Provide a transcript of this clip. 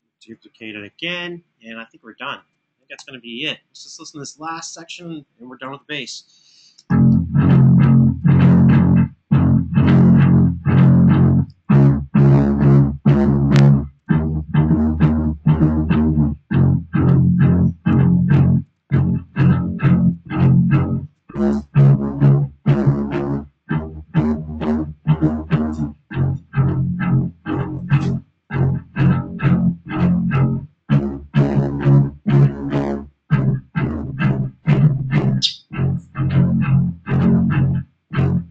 Duplicate it again, and I think we're done. I think that's going to be it. Let's just listen to this last section, and we're done with the bass.